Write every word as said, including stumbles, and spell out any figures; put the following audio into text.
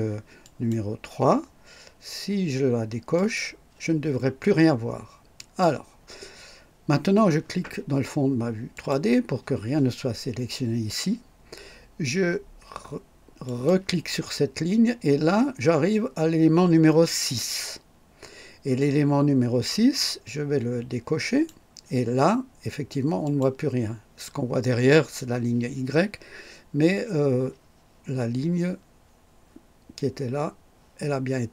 euh, numéro trois. Si je la décoche, je ne devrais plus rien voir. Alors, maintenant je clique dans le fond de ma vue trois D pour que rien ne soit sélectionné ici. Je re reclique sur cette ligne et là j'arrive à l'élément numéro six. Et l'élément numéro six, je vais le décocher. Et là, effectivement, on ne voit plus rien. Ce qu'on voit derrière, c'est la ligne Y. Mais euh, la ligne qui était là, elle a bien été